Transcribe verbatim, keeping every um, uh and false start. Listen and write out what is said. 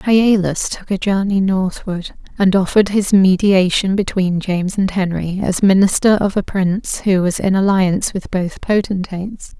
Ialus took a journey northward, and offered his mediation between James and Henry as minister of a prince who was in alliance with both potentates.